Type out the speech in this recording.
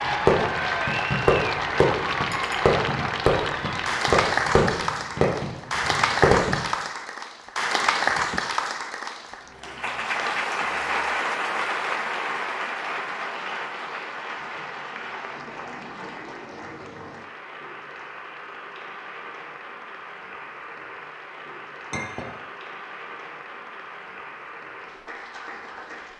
(no speech)